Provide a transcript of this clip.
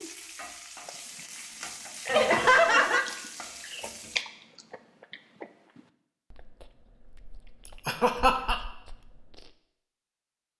(no speech)